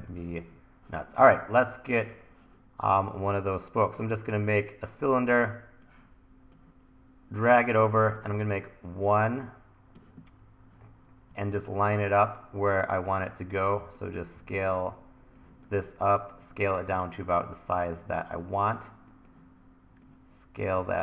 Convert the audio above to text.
be nuts. All right, let's get one of those spokes. I'm just going to make a cylinder, drag it over, and I'm going to make one and just line it up where I want it to go. So just scale this up, scale it down to about the size that I want, scale that